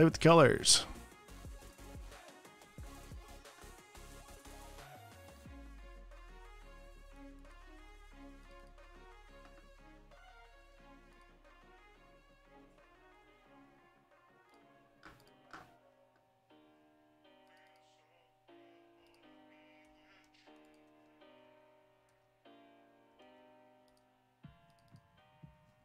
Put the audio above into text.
Play with the colors.